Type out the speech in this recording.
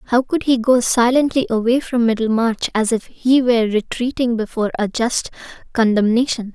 How could he go silently away from Middlemarch as if he were retreating before a just condemnation?